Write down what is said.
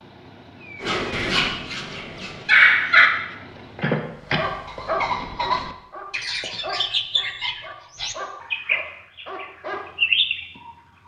(no speech)